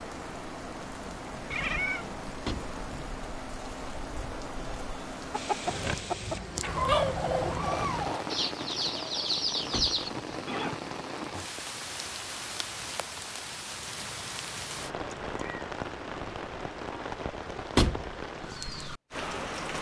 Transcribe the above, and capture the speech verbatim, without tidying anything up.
(no speech)